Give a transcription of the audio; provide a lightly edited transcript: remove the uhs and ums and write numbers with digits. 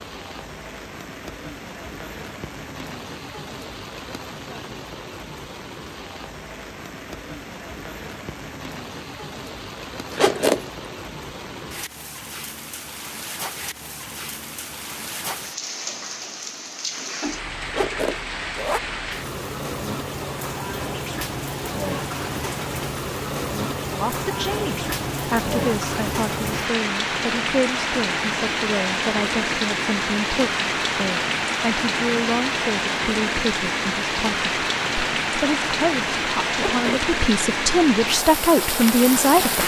What's the change? After this, I thought he was going, but he came still and said to Ray that I guess he had something important to say, and he drew a long folded blue paper from his pocket. But his clothes popped upon a little piece of tin which stuck out from the inside of it.